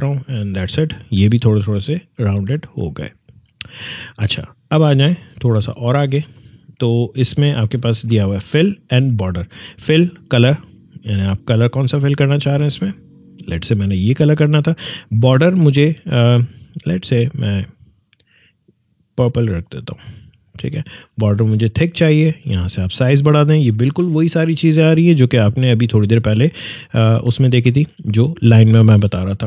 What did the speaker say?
सकता हूँ and that's it. ये भी थोड़े थोड़े से राउंडेड हो गए। अच्छा, अब आ जाएं थोड़ा सा और आगे। तो इसमें आपके पास दिया हुआ है fill and border. Fill colour, यानी आप कलर कौन सा फिल करना चाह रहे हैं इसमें। लेट्स से मैंने ये कलर करना था। बॉर्डर मुझे लेट्स से मैं पर्पल रख देता हूँ, ठीक है। बॉर्डर मुझे थिक चाहिए, यहाँ से आप साइज़ बढ़ा दें। ये बिल्कुल वही सारी चीज़ें आ रही हैं जो कि आपने अभी थोड़ी देर पहले उसमें देखी थी, जो लाइन में मैं बता रहा था।